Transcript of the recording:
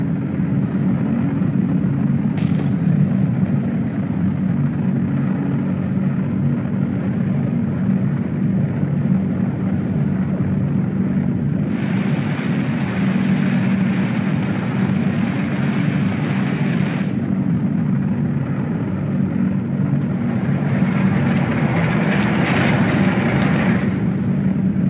(no speech)